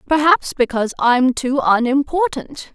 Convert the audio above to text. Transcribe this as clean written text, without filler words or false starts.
Perhaps because I'm too unimportant.